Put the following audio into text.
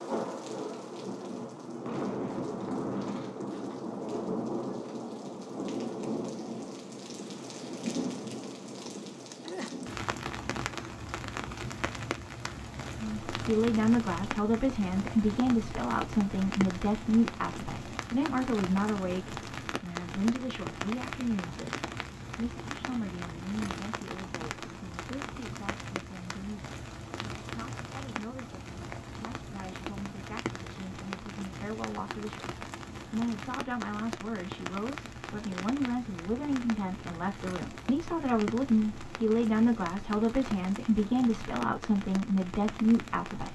He laid down the glass, held up his hands, and began to spell out something in the deaf-mute alphabet. But Aunt Martha was not awake, and went to the shore 3 afternoons ago. Mr. Shelmardine leaned against the old boat, and the thirsty clock was going to meet him. Not that I noticed it. Last night she told me to back to the machine and was taking a farewell walk to the shore. When I had sobbed out my last words, she rose, swept me one glance of withering contempt, and left the room. When he saw that I was looking, he laid down the glass, held up his hands, and began to spell out something in the deaf-mute alphabet.